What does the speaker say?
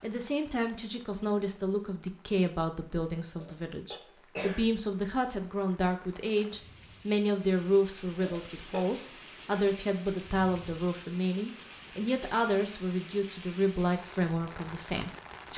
At the same time, Chichikov noticed a look of decay about the buildings of the village. The beams of the huts had grown dark with age, many of their roofs were riddled with holes, others had but the tile of the roof remaining, and yet others were reduced to the rib-like framework of the same.